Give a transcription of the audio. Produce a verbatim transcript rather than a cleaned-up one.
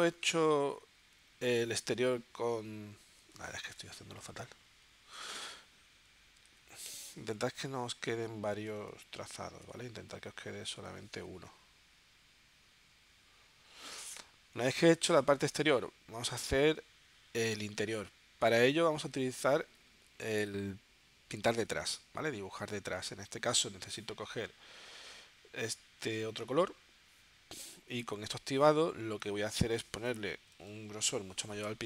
he hecho el exterior con... Vale, es que estoy haciéndolo fatal. Intentad que no os queden varios trazados, ¿vale? Intentad que os quede solamente uno. Una vez que he hecho la parte exterior, vamos a hacer el interior. Para ello vamos a utilizar el pintar detrás, ¿vale? Dibujar detrás. En este caso necesito coger este otro color y con esto activado lo que voy a hacer es ponerle un grosor mucho mayor al pintar.